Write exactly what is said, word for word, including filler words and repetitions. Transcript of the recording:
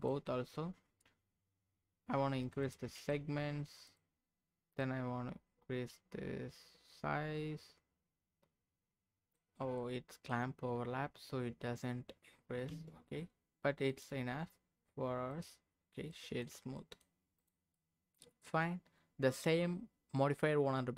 both also. I want to increase the segments, then I want to increase this size. Oh, it's clamp overlap, so it doesn't increase. Okay, but it's enough for us. Okay, shade smooth, fine. The same modifier wanted to